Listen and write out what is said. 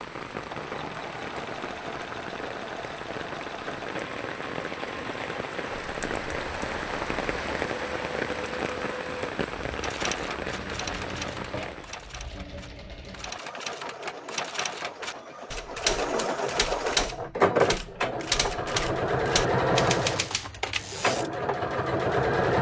(no speech)